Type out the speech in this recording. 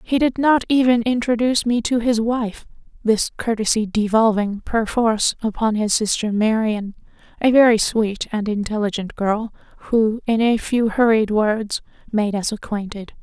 He did not even introduce me to his wife, this courtesy devolving perforce upon his sister Marian, a very sweet and intelligent girl, who, in a few hurried words, made us acquainted.